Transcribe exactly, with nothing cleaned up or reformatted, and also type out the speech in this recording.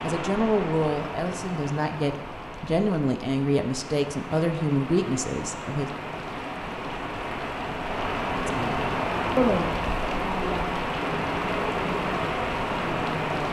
As a general rule, Edison does not get genuinely angry at mistakes and other human weaknesses of his. Oh.